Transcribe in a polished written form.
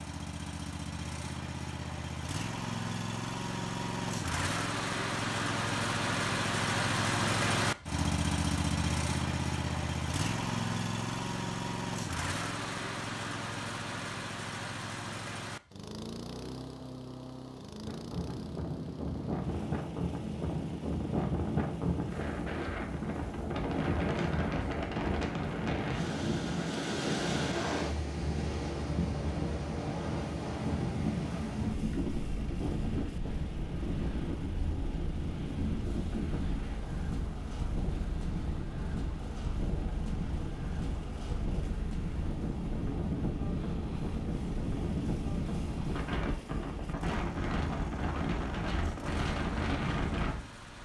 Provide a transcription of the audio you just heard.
(no speech)